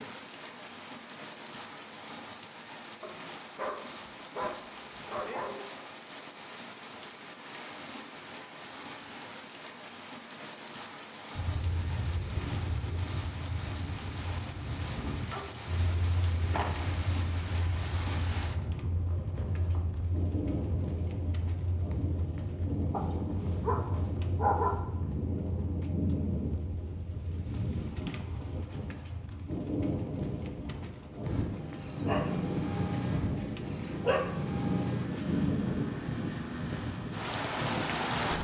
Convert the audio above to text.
(no speech)